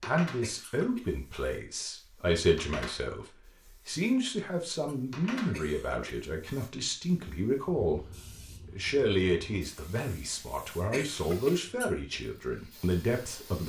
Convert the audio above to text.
And this open place, I said to myself, seems to have some memory about it I cannot distinctly recall. Surely it is the very spot where I saw those fairy children in the depths of